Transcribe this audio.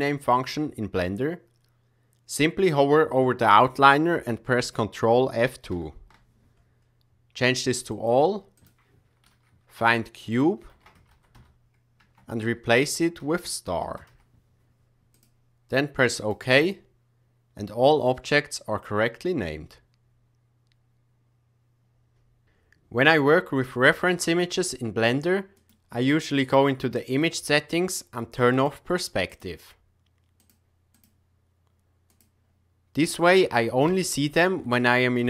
name function in Blender, simply hover over the outliner and press Ctrl F2. Change this to all, find cube and replace it with star. Then press OK and all objects are correctly named. When I work with reference images in Blender, I usually go into the image settings and turn off perspective. This way I only see them when I am in